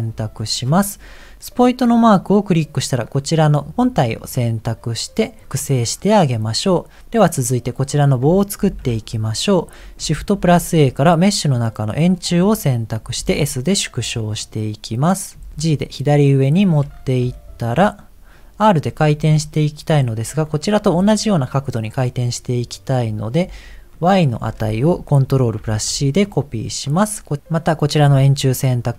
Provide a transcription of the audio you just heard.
選択します。スポイトのマークをクリックしたらこちらの本体を選択して複製してあげましょう。では続いてこちらの棒を作っていきましょう。シフトプラス A からメッシュの中の円柱を選択して S で縮小していきます。G で左上に持っていったら R で回転していきたいのですが、こちらと同じような角度に回転していきたいのでY の値をコントロールプラス C でコピーします。またこちらの円柱選択